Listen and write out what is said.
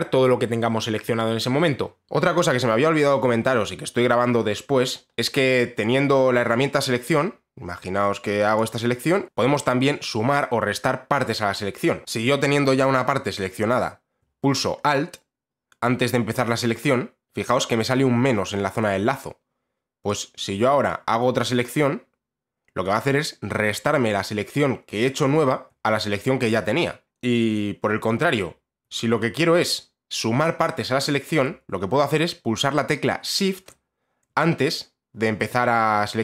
todo lo que tengamos seleccionado en ese momento. Otra cosa que se me había olvidado comentaros y que estoy grabando después es que teniendo la herramienta selección, imaginaos que hago esta selección, podemos también sumar o restar partes a la selección. Si yo teniendo ya una parte seleccionada pulso Alt antes de empezar la selección, fijaos que me sale un menos en la zona del lazo. Pues si yo ahora hago otra selección, lo que va a hacer es restarme la selección que he hecho nueva a la selección que ya tenía. Y por el contrario, si lo que quiero es sumar partes a la selección, lo que puedo hacer es pulsar la tecla Shift antes de empezar a seleccionar